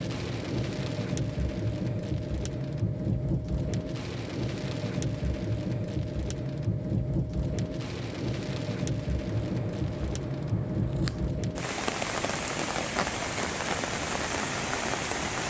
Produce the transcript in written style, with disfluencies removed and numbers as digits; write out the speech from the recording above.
(no speech)